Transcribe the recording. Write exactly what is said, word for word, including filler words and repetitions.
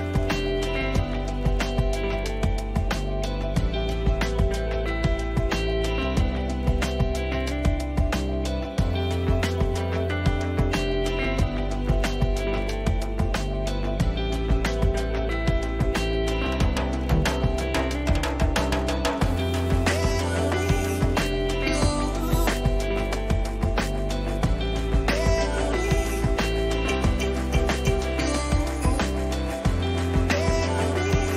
(no speech)